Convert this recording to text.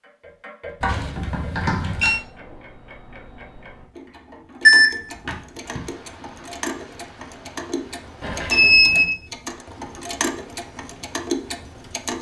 (no speech)